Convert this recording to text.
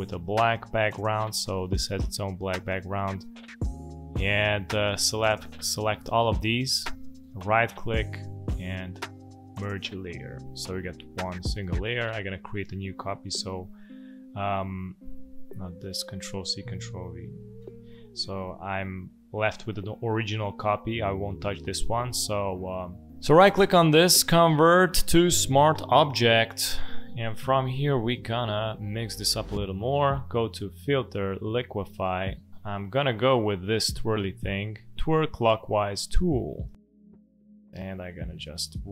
with a black background, so this has its own black background. And select all of these, right click and merge a layer. So we got one single layer. I'm gonna create a new copy, so not this, Control-C, Control-V. So I'm left with the original copy. I won't touch this one. So right click on this, convert to smart object, and from here we gonna mix this up a little more. Go to filter, liquify. I'm gonna go with this twirly thing, twirl clockwise tool, and I'm gonna just